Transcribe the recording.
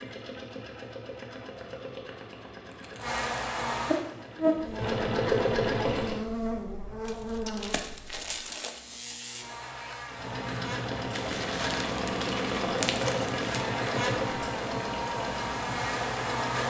(no speech)